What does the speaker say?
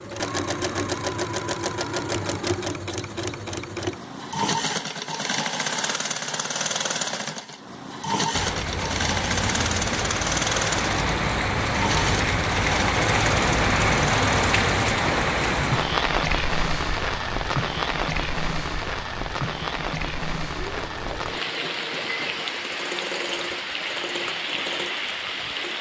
(no speech)